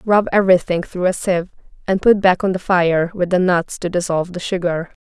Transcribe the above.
Rub everything through a sieve and put back on the fire with the nuts to dissolve the sugar.